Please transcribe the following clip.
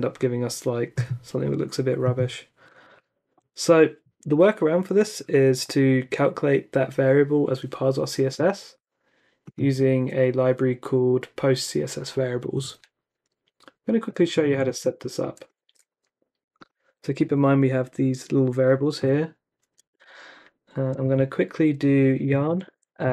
up giving us like something that looks a bit rubbish. So the workaround for this is to calculate that variable as we parse our CSS using a library called PostCSSVariables. I'm going to quickly show you how to set this up. So keep in mind we have these little variables here. I'm going to quickly do yarn